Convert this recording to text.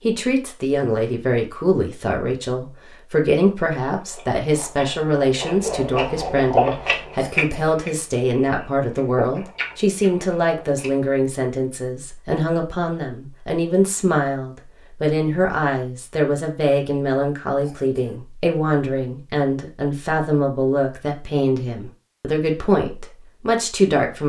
"He treats the young lady very coolly," thought Rachel, forgetting perhaps that his special relations to Dorcas Brandon had compelled his stay in that part of the world. She seemed to like those lingering sentences, and hung upon them, and even smiled, but in her eyes there was a vague and melancholy pleading, a wandering and unfathomable look that pained him. "Another good point. Much too dark for